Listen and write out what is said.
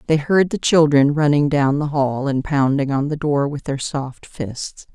They heard the children running down the hall and pounding on the door with their soft fists.